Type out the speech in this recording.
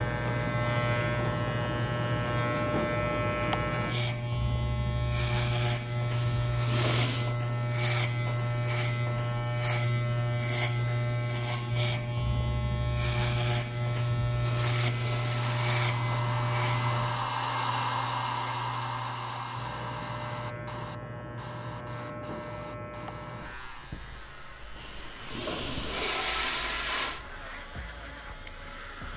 (no speech)